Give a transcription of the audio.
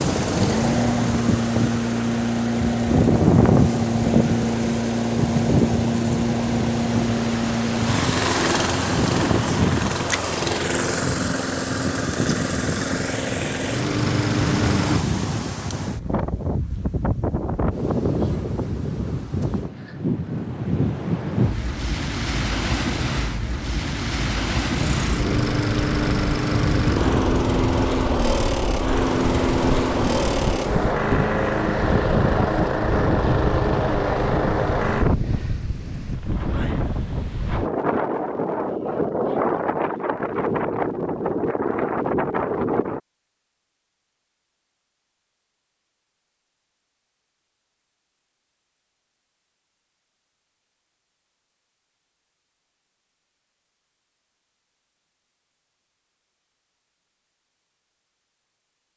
(no speech)